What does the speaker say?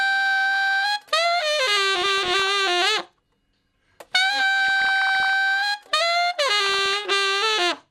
(no speech)